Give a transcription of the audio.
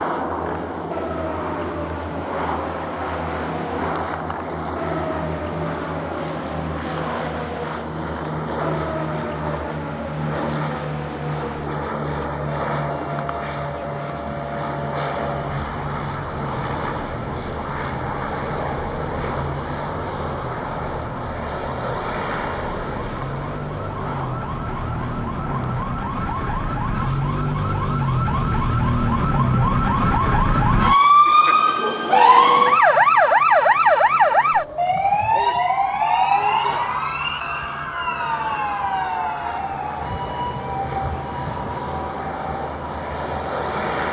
(no speech)